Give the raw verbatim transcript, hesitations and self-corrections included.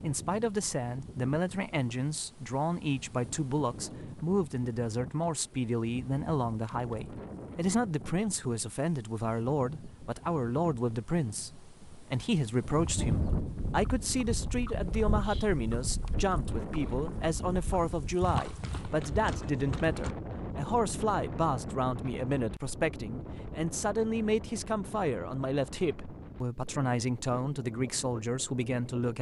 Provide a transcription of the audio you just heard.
In spite of the sand, the military engines, drawn each by two bullocks, moved in the desert more speedily than along the highway. It is not the prince who is offended with our lord, but our lord with the prince, and he has reproached him. I could see the street at the Omaha terminus jammed with people as on the fourth of July, but that didn't matter. A horsefly buzzed round me a minute prospecting, and suddenly made his campfire on my left hip, with a patronizing tone to the Greek soldiers who began to look